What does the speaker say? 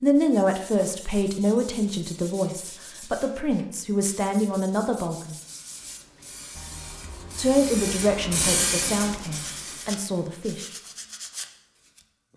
Nannina at first paid no attention to the voice, but the prince, who was standing on another balcony, turned in the direction whence the sound came and saw the fish.